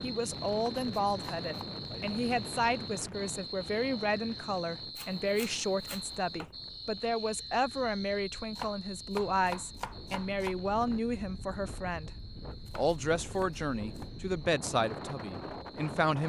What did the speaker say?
He was old and bald-headed, and he had side whiskers that were very red in color and very short and stubby. But there was ever a merry twinkle in his blue eyes, and Mary well knew him for her friend. All dressed for a journey to the bedside of Tubby, and found him